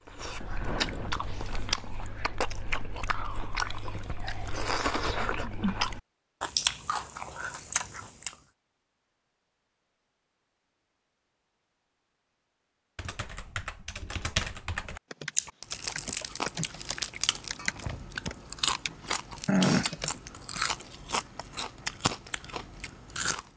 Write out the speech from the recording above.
(no speech)